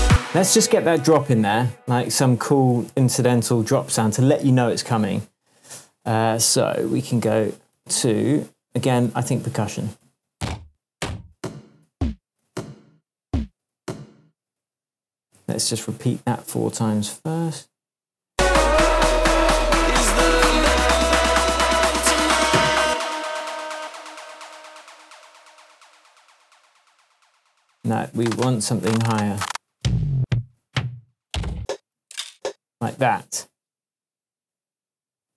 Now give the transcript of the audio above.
Let's just get that drop in there, like some cool incidental drop sound to let you know it's coming. So we can go to, again, I think percussion. Let's just repeat that 4 times first. No, we want something higher. Like that.